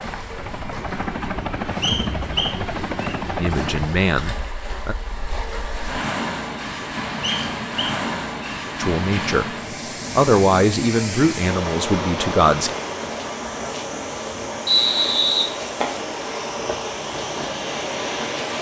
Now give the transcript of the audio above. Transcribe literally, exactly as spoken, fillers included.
Imogen Man. Actual nature. Otherwise, even brute animals would be to God's